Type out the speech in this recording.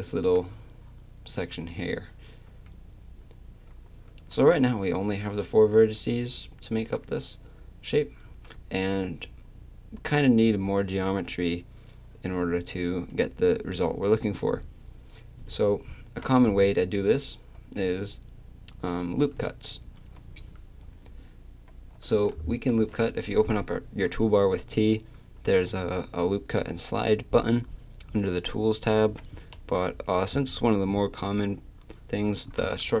this little section here. So right now we only have the 4 vertices to make up this shape, and kind of need more geometry in order to get the result we're looking for. So a common way to do this is loop cuts. So we can loop cut. If you open up your toolbar with T, there's a loop cut and slide button under the tools tab, but since it's one of the more common things, the shortcut